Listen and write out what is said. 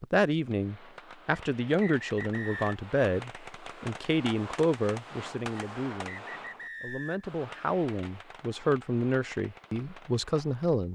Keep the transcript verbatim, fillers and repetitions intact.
But that evening, after the younger children were gone to bed, and Katie and Clover were sitting in the blue room, a lamentable howling was heard from the nursery. It was Cousin Helen.